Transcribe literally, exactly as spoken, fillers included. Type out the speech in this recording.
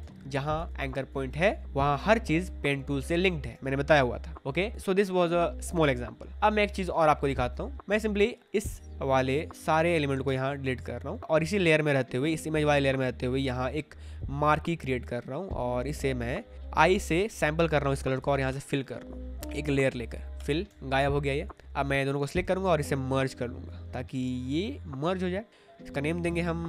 जहाँ anchor point है वहाँ हर चीज पेन टूल से लिंक्ड है, मैंने बताया हुआ था। Okay, so this was a small example. अब मैं एक चीज और आपको दिखाता हूँ। मैं सिंपली इस वाले सारे एलिमेंट को यहाँ डिलीट कर रहा हूँ और इसी लेयर में रहते हुए, इस इमेज वाले लेयर में रहते हुए यहाँ एक मार्की क्रिएट कर रहा हूँ और इसे मैं आई से सैंपल कर रहा हूँ इस कलर को और यहाँ से फिल कर रहा हूँ एक लेयर लेकर। फिल गायब हो गया ये। अब मैं दोनों को सिलेक्ट करूँगा और इसे मर्ज कर लूँगा ताकि ये मर्ज हो जाए। इसका नेम देंगे हम